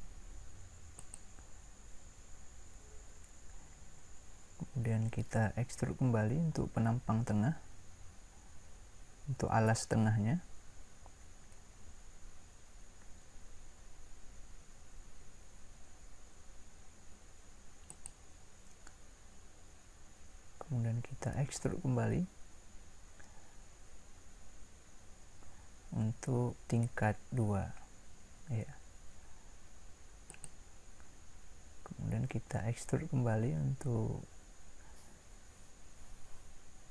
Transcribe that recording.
Kemudian kita ekstrud kembali untuk penampang tengah, untuk alas tengahnya. Kemudian kita ekstrud kembali untuk tingkat 2 ya. Kemudian kita ekstrud kembali untuk